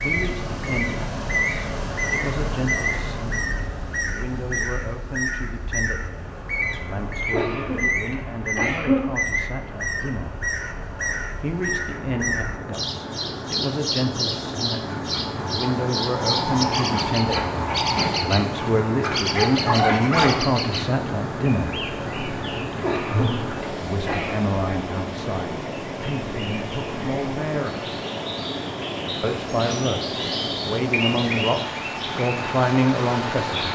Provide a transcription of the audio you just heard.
Fingers up and down. It was a gentle sea. Windows were open to the tender air. Lamps were lit in, and a merry party sat at dinner. He reached the inn at dusk. It was a gentle sea. Windows were open to the tender air. Lamps were lit within, and a merry party sat at dinner. "Look!" whispered Emmeline outside. "They've been in Hook Mulvera." Boats by rows, wading among rocks or climbing along precipices.